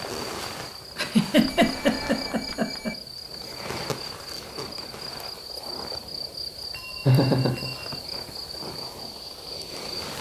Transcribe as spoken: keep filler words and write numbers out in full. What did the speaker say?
(no speech)